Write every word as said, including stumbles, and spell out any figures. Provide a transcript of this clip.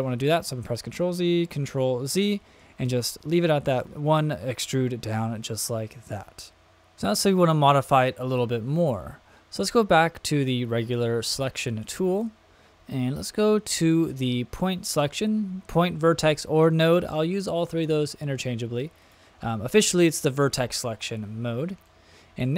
I want to do that, so I'm going to press Control Z, Control Z, and just leave it at that one, extrude it down just like that. So now let's say we want to modify it a little bit more. So let's go back to the regular selection tool, and let's go to the point selection, point, vertex, or node. I'll use all three of those interchangeably. Um, officially, it's the vertex selection mode. And